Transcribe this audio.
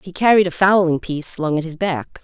He carried a fowling piece slung at his back.